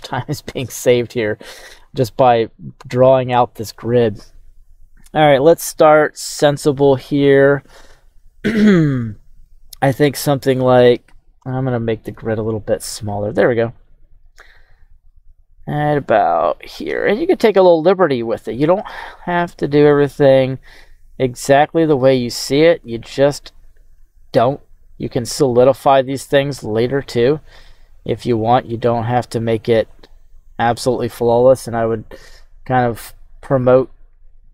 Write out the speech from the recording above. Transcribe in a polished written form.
time is being saved here just by drawing out this grid. All right, let's start sensible here. I think something like, I'm going to make the grid a little bit smaller. There we go. At about here. And you can take a little liberty with it. You don't have to do everything exactly the way you see it. You just don't. You can solidify these things later too if you want. You don't have to make it absolutely flawless, and I would kind of promote